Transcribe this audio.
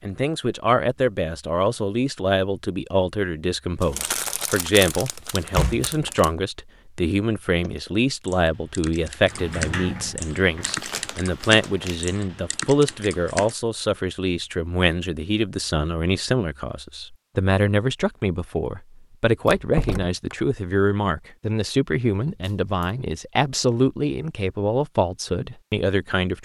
and things which are at their best are also least liable to be altered or discomposed. For example, when healthiest and strongest, the human frame is least liable to be affected by meats and drinks, and the plant which is in the fullest vigor also suffers least from winds or the heat of the sun or any similar causes. The matter never struck me before, but I quite recognize the truth of your remark. Then the superhuman and divine is absolutely incapable of falsehood, any other kind of